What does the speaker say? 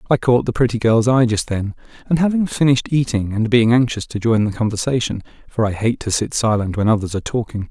I caught the pretty girl's eye just then, and having finished eating and being anxious to join the conversation, for I hate to sit silent when others are talking,